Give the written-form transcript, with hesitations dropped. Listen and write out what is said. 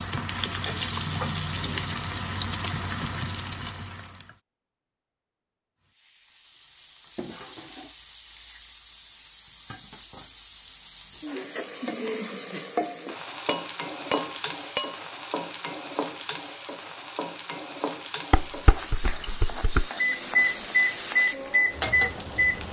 (no speech)